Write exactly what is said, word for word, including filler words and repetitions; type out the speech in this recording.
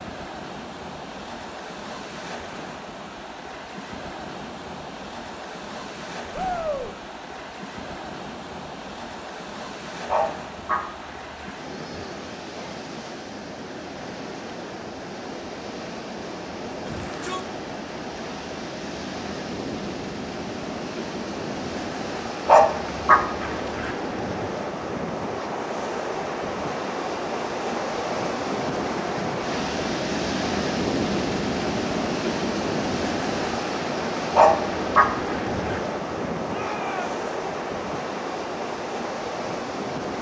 (no speech)